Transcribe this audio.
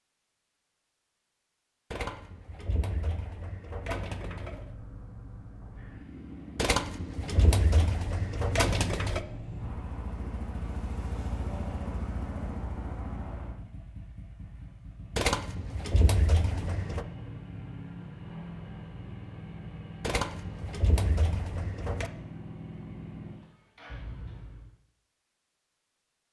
(no speech)